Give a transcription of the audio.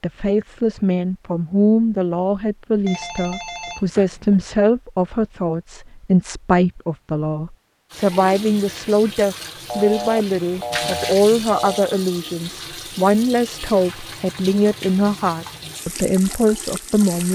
the faithless man from whom the law had released her possessed himself of her thoughts in spite of the law, surviving the slow death little by little of all her other illusions. One last hope had lingered in her heart, but the impulse of the moment